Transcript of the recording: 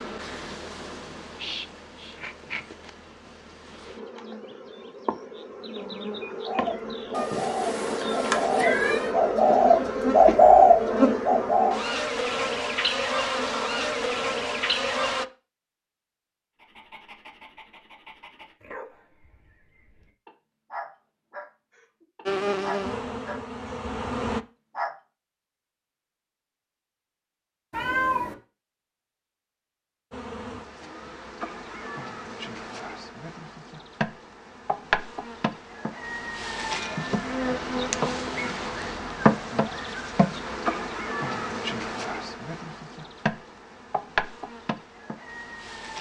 (no speech)